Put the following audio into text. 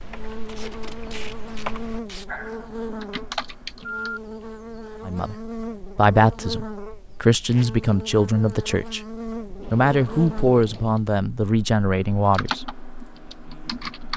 My mother. By baptism, Christians become children of the Church, no matter who pours upon them the regenerating waters.